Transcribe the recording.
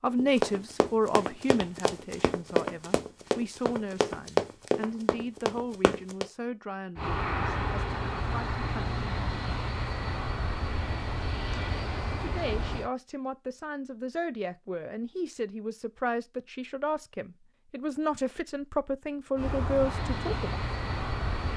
Of natives or of human habitations, however, we saw no sign, and indeed the whole region was so dry and wilderness as to be quite a country. Today she asked him what the signs of the zodiac were, and he said he was surprised that she should ask him. It was not a fit and proper thing for little girls to talk about.